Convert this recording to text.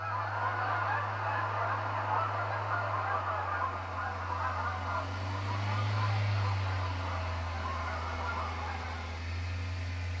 (no speech)